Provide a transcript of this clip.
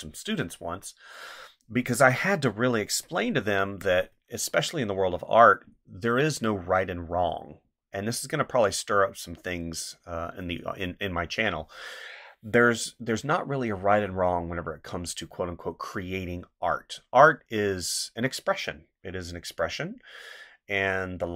some students once, because I had to really explain to them that, especially in the world of art, there is no right and wrong. And this is going to probably stir up some things in my channel. There's not really a right and wrong whenever it comes to quote unquote creating art. Art is an expression. It is an expression, and the